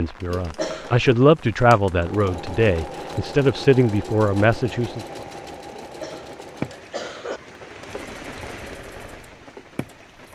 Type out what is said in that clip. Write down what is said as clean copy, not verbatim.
we're on. I should love to travel that road today instead of sitting before a Massachusetts.